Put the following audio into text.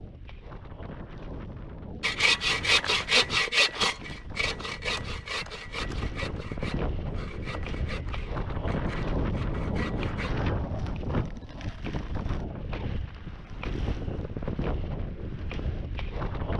(no speech)